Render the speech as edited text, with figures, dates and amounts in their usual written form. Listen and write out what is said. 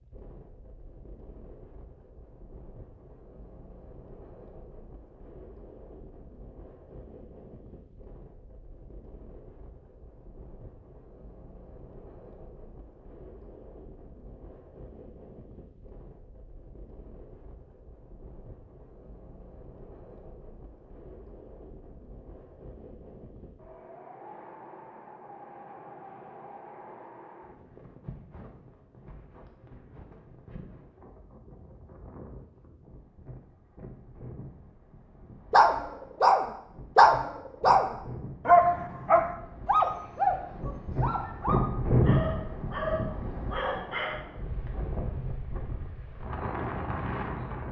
(no speech)